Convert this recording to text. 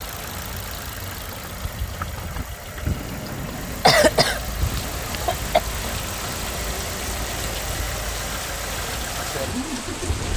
(no speech)